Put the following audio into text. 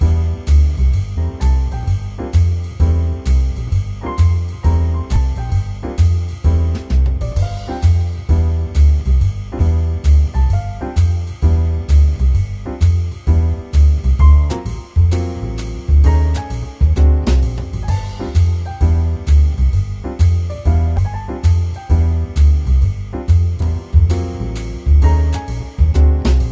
(no speech)